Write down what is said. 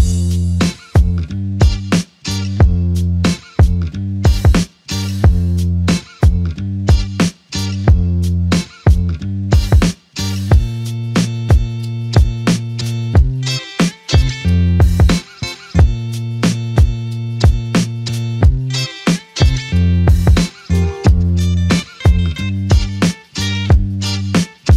(no speech)